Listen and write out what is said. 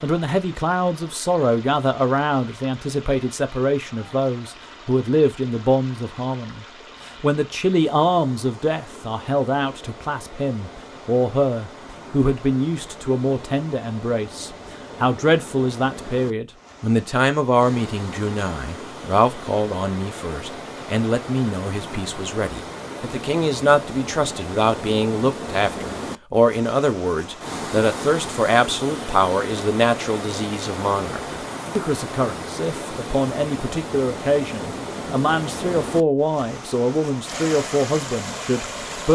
and when the heavy clouds of sorrow gather around the anticipated separation of those who had lived in the bonds of harmony, when the chilly arms of death are held out to clasp him or her who had been used to a more tender embrace, how dreadful is that period! When the time of our meeting drew nigh, Ralph called on me first, and let me know his peace was ready, that the king is not to be trusted without being looked after, or, in other words, that a thirst for absolute power is the natural disease of monarchy. Ludicrous occurrence if, upon any particular occasion, a man's 3 or 4 wives, or a woman's 3 or 4 husbands should